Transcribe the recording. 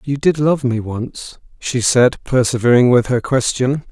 "You did love me once," she said, persevering with her question.